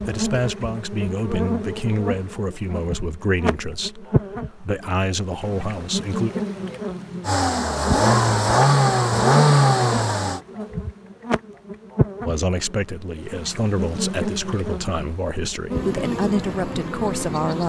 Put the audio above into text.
The dispatch box being opened, the king read for a few moments with great interest. The eyes of the whole house, including... was unexpectedly as thunderbolts at this critical time of our history. With an uninterrupted course of our life.